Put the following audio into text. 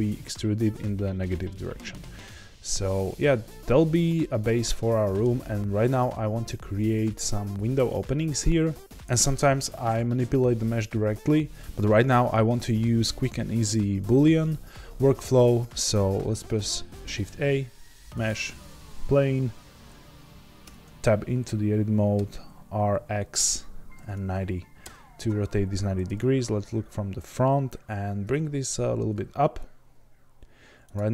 be extruded in the negative direction. So yeah, that'll be a base for our room, and right now I want to create some window openings here. And sometimes I manipulate the mesh directly, but right now I want to use quick and easy Boolean workflow. So let's press Shift A, mesh, plane, tab into the edit mode, RX and 90 to rotate this 90 degrees. Let's look from the front and bring this a little bit up.